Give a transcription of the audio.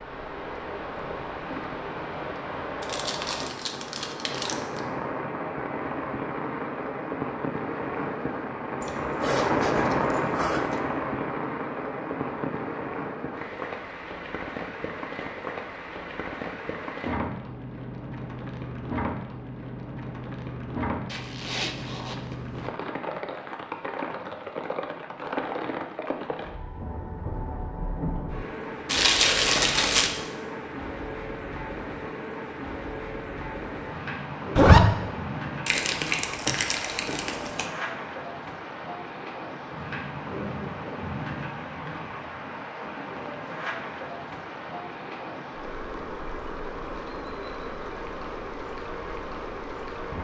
(no speech)